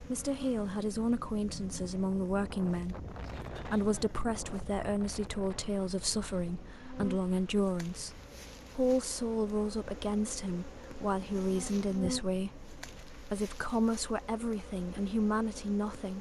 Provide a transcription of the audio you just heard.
Mr. Hale had his own acquaintances among the working men, and was depressed with their earnestly told tales of suffering and long endurance. Paul's soul rose up against him while he reasoned in this way, as if commerce were everything and humanity nothing.